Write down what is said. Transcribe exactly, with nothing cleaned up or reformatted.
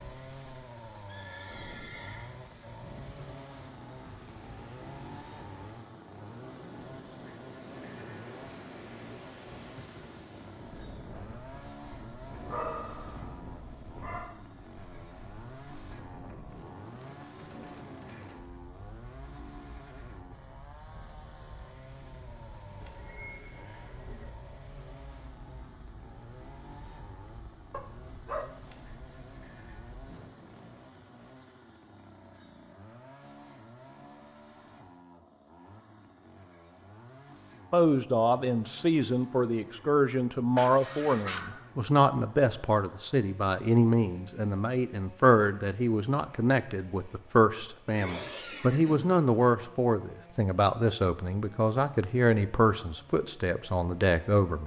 Disposed of in season for the excursion tomorrow forenoon. Was not in the best part of the city by any means, and the mate inferred that he was not connected with the first family. But he was none the worse for this thing about this opening, because I could hear any person's footsteps on the deck over me.